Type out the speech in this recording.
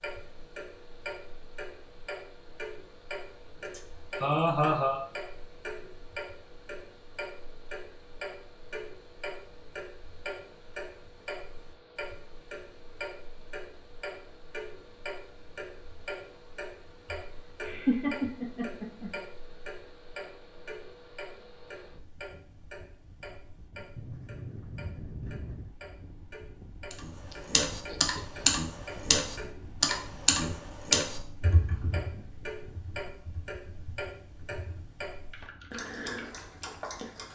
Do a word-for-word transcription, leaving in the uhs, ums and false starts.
Ha ha ha.